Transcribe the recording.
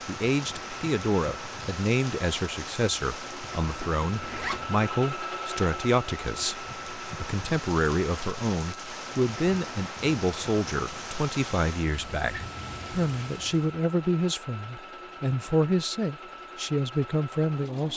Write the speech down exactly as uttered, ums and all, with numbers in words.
the aged Theodora had named as her successor on the throne Michael Stratioticus, a contemporary of her own who had been an able soldier twenty-five years back. Determined that she would ever be his friend, and for his sake she has become friendly also.